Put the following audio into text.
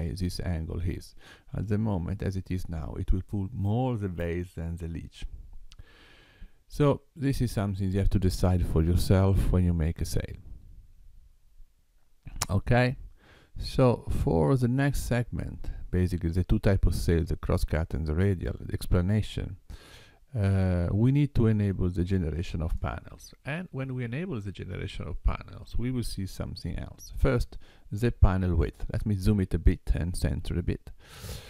this angle is. At the moment, as it is now, it will pull more the base than the leech. So this is something you have to decide for yourself when you make a sail. Okay, so for the next segment, basically the two types of sails, the crosscut and the radial, the explanation, we need to enable the generation of panels. And when we enable the generation of panels, we will see something else. First, the panel width. Let me zoom it a bit and center a bit.